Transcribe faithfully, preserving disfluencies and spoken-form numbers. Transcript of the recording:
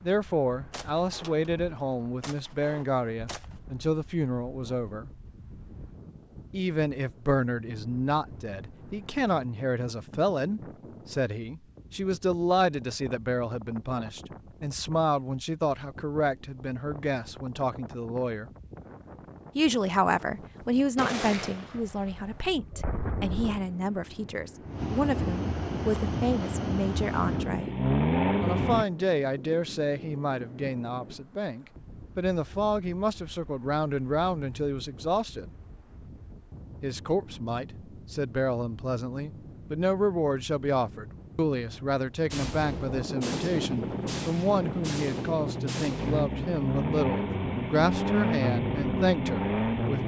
Therefore Alice waited at home with Miss Berengaria until the funeral was over. "Even if Bernard is not dead, he cannot inherit as a felon," said he. She was delighted to see that Beryl had been punished, and smiled when she thought how correct had been her guess when talking to the lawyer. Usually, however, when he was not inventing he was learning how to paint, and he had a number of teachers, one of whom was the famous Major André. On a fine day I dare say he might have gained the opposite bank, but in the fog he must have circled round and round until he was exhausted. "His corpse might," said Beryl unpleasantly, "but no reward shall be offered." Julius, rather taken aback by this invitation from one whom he had cause to think loved him but little, grasped her hand and thanked her with